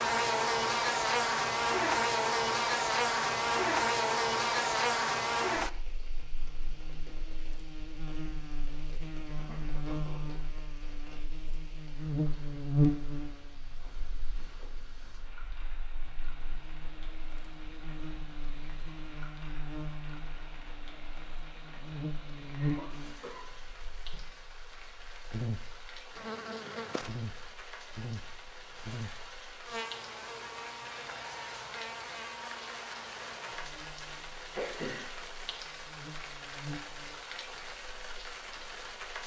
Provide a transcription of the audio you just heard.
(no speech)